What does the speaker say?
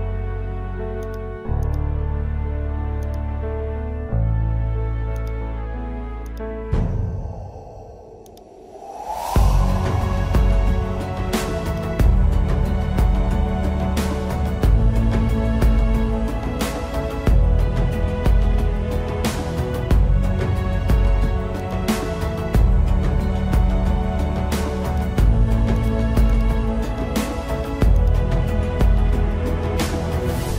(no speech)